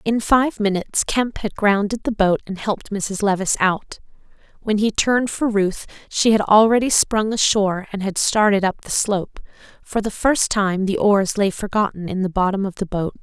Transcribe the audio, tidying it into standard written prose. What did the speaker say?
In 5 minutes, Kemp had grounded the boat and helped Mrs. Levis out. When he turned for Ruth, she had already sprung ashore and had started up the slope. For the first time, the oars lay forgotten in the bottom of the boat.